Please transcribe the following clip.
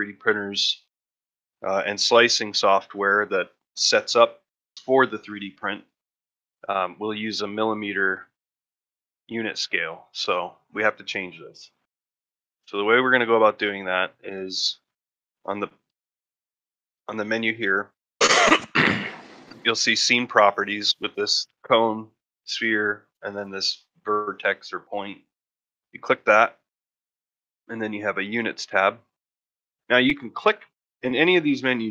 3D printers and slicing software that sets up for the 3D print will use a millimeter unit scale. So we have to change this. So the way we're going to go about doing that is on the menu here, you'll see scene properties with this cone, sphere, and then this vertex or point. You click that, and then you have a units tab. Now you can click in any of these menus.